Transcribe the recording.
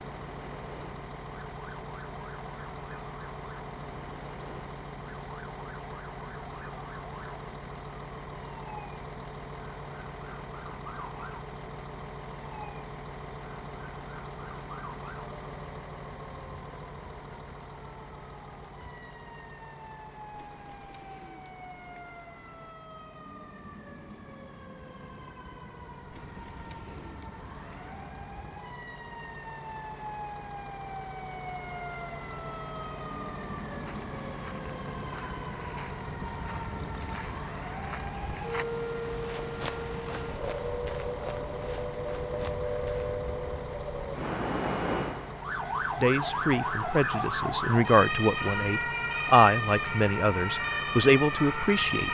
Days free from prejudices in regard to what one ate, I, like many others, was able to appreciate